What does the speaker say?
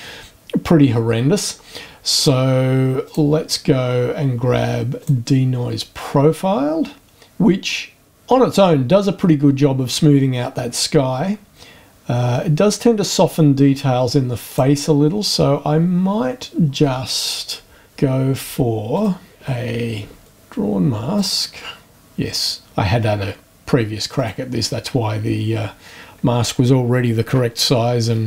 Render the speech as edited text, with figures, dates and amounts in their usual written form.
pretty horrendous. So let's go and grab Denoise Profiled, which on its own does a pretty good job of smoothing out that sky. It does tend to soften details in the face a little, so I might just go for a drawn mask. Yes, I had a previous crack at this, that's why the mask was already the correct size and